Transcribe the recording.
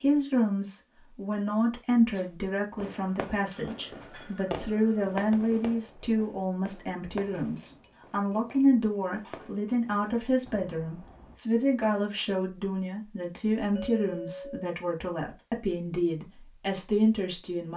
His rooms were not entered directly from the passage, but through the landlady's 2 almost empty rooms. Unlocking a door leading out of his bedroom, Svidrigailov showed Dunya the 2 empty rooms that were to let. Happy indeed, as to interest you in